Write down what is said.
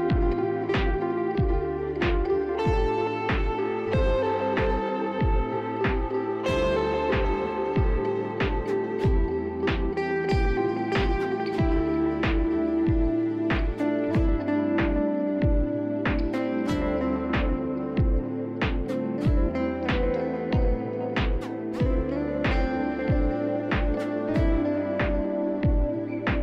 (no speech)